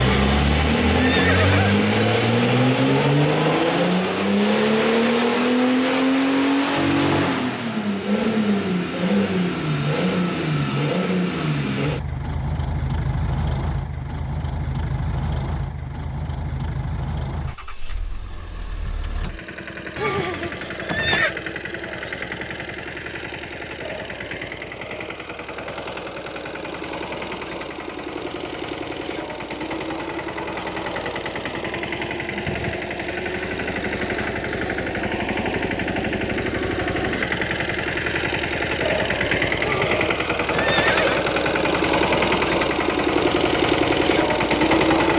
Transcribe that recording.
(no speech)